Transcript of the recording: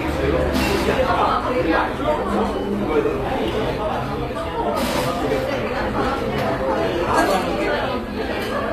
(no speech)